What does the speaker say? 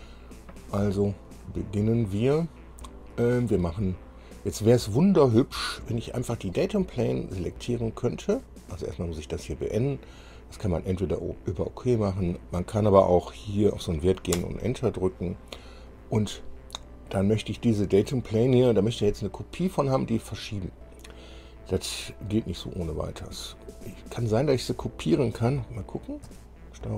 Also beginnen wir. Wir machen, jetzt wäre es wunderhübsch, wenn ich einfach die Datum-Plane selektieren könnte. Also erstmal muss ich das hier beenden. Das kann man entweder über OK machen, man kann aber auch hier auf so einen Wert gehen und Enter drücken. Und dann möchte ich diese Datum-Plane hier, da möchte ich jetzt eine Kopie von haben, die verschieben. Das geht nicht so ohne weiteres. Kann sein, dass ich sie kopieren kann. Mal gucken.